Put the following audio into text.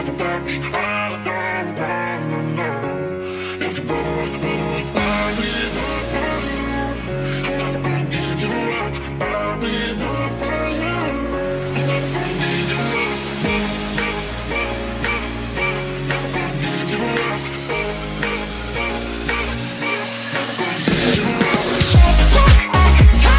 (no speech)